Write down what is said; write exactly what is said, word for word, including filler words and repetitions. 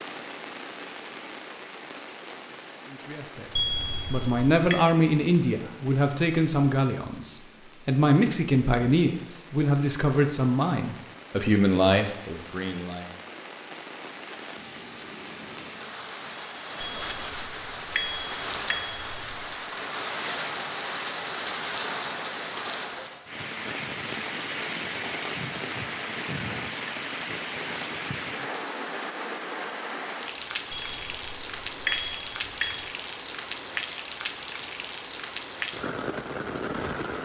But my naval army in India will have taken some galleons, and my Mexican pioneers will have discovered some mine. Of human life, of green life.